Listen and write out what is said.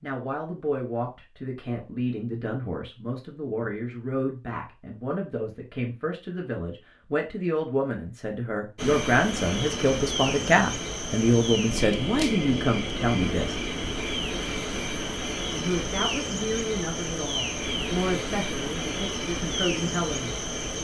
Now while the boy walked to the camp leading the dun horse, most of the warriors rode back, and one of those that came first to the village went to the old woman and said to her, "Your grandson has killed the spotted calf." And the old woman said, "Why do you come to tell me this?" That was weary enough of it all, more especially because it was in frozen Helen.